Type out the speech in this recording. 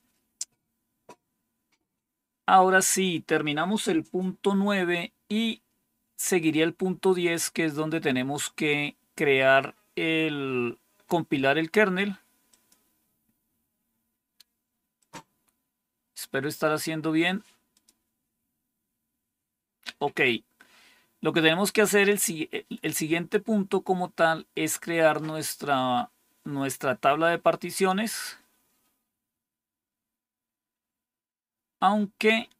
Ahora sí, terminamos el punto 9 y seguiría el punto 10, que es donde tenemos que crear compilar el kernel. Espero estar haciendo bien. Ok. Lo que tenemos que hacer, el siguiente punto como tal, es crear nuestra tabla de particiones. Aunque